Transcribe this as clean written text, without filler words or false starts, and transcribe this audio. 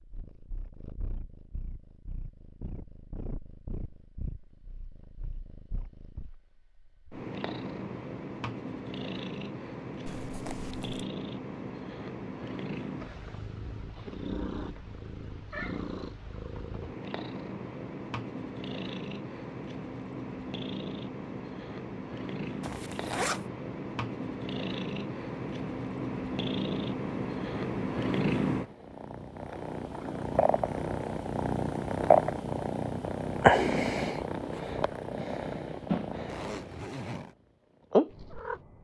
(no speech)